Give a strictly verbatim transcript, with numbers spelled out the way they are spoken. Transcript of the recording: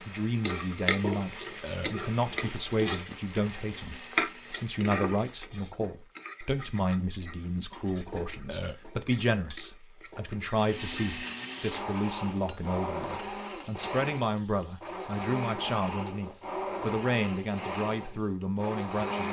dream with you day and night, and cannot be persuaded that you don't hate him, since you neither write nor call. Don't mind Missus Dean's cruel cautions, but be generous, and contrive to see just the loosened lock in old one. And spreading my umbrella, I drew my charge underneath, for the rain began to drive through the moaning branches